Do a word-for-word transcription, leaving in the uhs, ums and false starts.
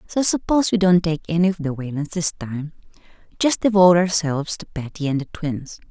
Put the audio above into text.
So suppose we don't take any of the Waylands this time, just devote ourselves to Patty and the twins.